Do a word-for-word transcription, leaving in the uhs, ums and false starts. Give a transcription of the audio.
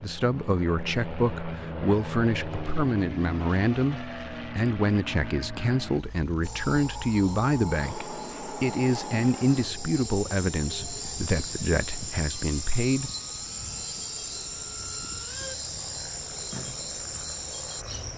The stub of your checkbook will furnish a permanent memorandum, and when the check is cancelled and returned to you by the bank, it is an indisputable evidence that the debt has been paid.